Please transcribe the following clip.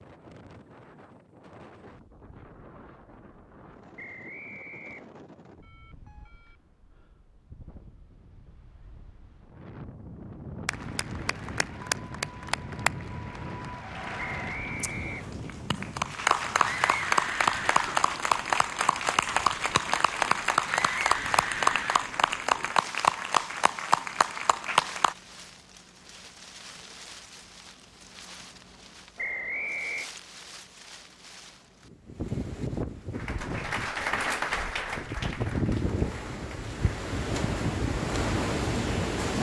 (no speech)